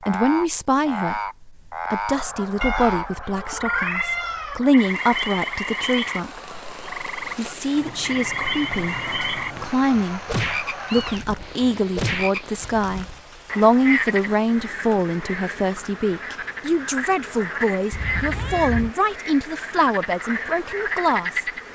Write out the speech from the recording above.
and when we spy her, a dusty little body with black stockings, clinging upright to the tree trunk, we see that she is creeping, climbing, looking up eagerly toward the sky, longing for the rain to fall into her thirsty beak. "You dreadful boys, you have fallen right into the flower beds and broken the glass.